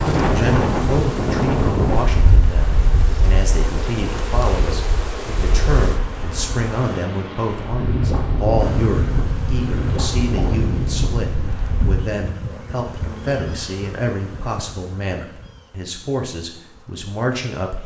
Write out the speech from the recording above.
The general quoted the treatment of Washington then, and as they completed the follies, it returned and sprang on them with both armies, all Europe eager to see the Union split, with them help the Confederacy in every possible manner. His forces was marching up